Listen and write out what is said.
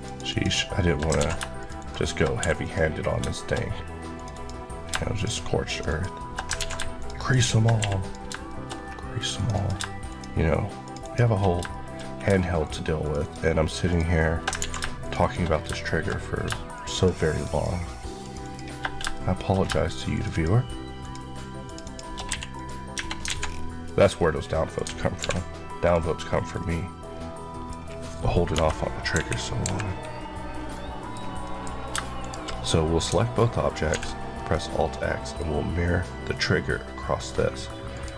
Sheesh, I didn't want to just go heavy-handed on this thing. You know, just scorched earth. Crease them all. Crease them all. You know, we have a whole handheld to deal with, and I'm sitting here talking about this trigger for so very long. I apologize to you, the viewer. That's where those downvotes come from. Downvotes come from me holding off on the trigger so long. So we'll select both objects, press Alt-X, and we'll mirror the trigger across this.